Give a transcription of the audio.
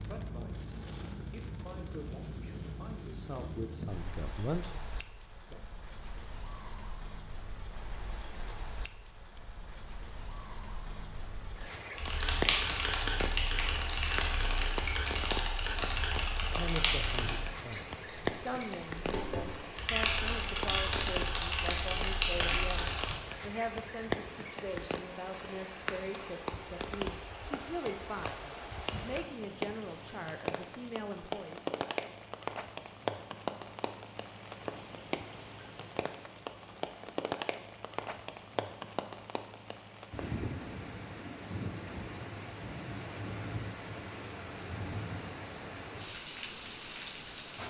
Red light seems to give Finder what you should find yourself with self-government. Stunning, he said. Casting at the qualifications left only say yes. They have a sense of situation without the necessary tricks of technique. He's really fine. He's making a general chart of the female employees.